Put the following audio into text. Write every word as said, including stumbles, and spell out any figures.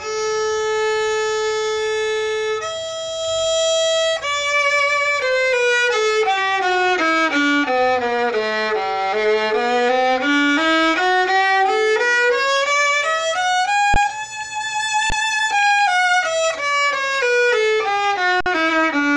(no speech)